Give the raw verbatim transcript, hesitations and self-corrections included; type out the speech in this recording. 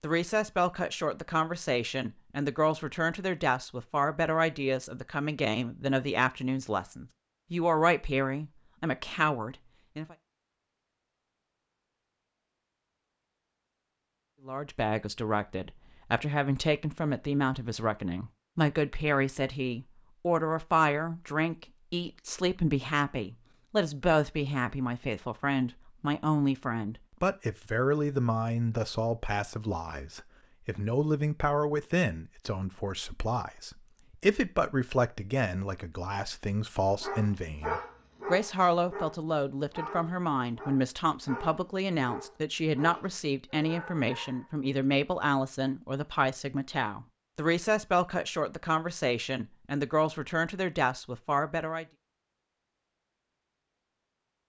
The recess bell cut short the conversation, and the girls returned to their desks with far better ideas of the coming game than of the afternoon's lessons. "You are right, Perry. I'm a coward, and if I a large bag was directed, after having taken from it the amount of his reckoning. "My good Perry," said he, "order a fire, drink, eat, sleep, and be happy. Let us both be happy, my faithful friend, my only friend." But if verily the mind thus all passive lies, if no living power within its own force supplies, if it but reflect again like a glass things false and vain. Grace Harlowe felt a load lifted from her mind when Miss Thompson publicly announced that she had not received any information from either Mabel Allison or the Pi Sigma Tau. The recess bell cut short the conversation, and the girls returned to their desks with far better ideas.